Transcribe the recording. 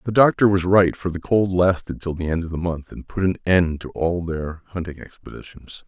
The doctor was right, for the cold lasted till the end of the month and put an end to all their hunting expeditions.